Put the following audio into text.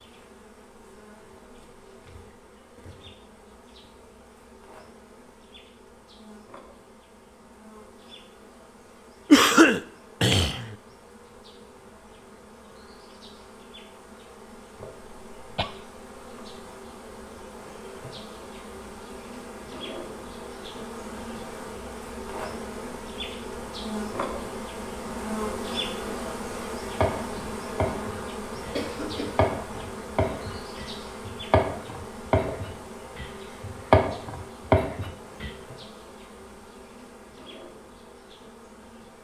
(no speech)